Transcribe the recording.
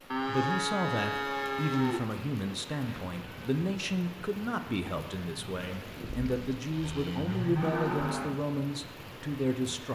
But he saw that, even from a human standpoint, the nation could not be helped in this way, and that the Jews would only rebel against the Romans to their destruction.